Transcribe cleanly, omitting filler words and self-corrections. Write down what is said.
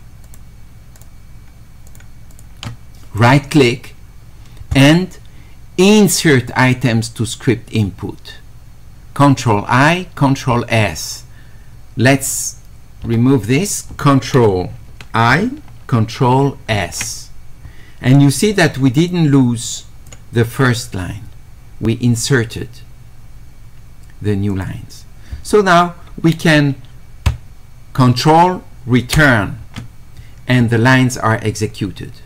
right click and insert items to script input. Control I, Control S. Let's remove this. Control I, Control S. And you see that we didn't lose the first line. We inserted the new lines. So now we can control return and the lines are executed.